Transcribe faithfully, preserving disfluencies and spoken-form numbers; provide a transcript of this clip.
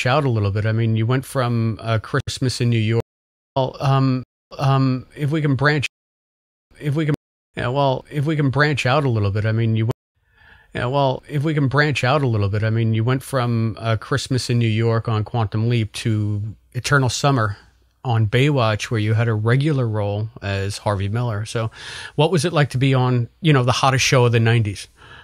out a little bit. I mean, you went from uh, Christmas in New York. Well, um, um, if we can branch, if we can, yeah, well, if we can branch out a little bit. I mean, you. Yeah, well, if we can branch out a little bit. I mean, you went from uh, Christmas in New York on Quantum Leap to Eternal Summer on Baywatch, where you had a regular role as Harvey Miller. So what was it like to be on, you know, the hottest show of the nineties?